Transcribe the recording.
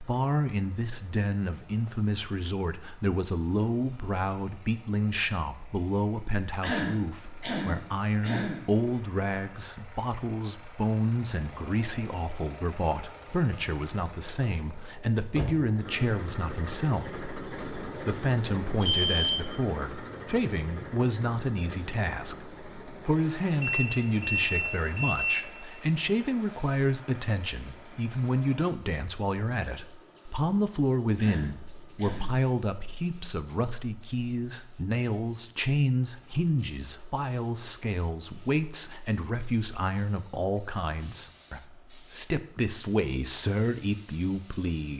Far in this den of infamous resort there was a low-browed beetling shop below a penthouse roof, where iron, old rags, bottles, bones, and greasy offal were bought. Furniture was not the same, and the figure in the chair was not himself. The phantom pointed as before. Shaving was not an easy task, for his hand continued to shake very much, and shaving requires attention, even when you don't dance while you're at it. Upon the floor within were piled up heaps of rusty keys, nails, chains, hinges, files, scales, weights, and refuse iron of all kinds. "Step this way, sir, if you please,"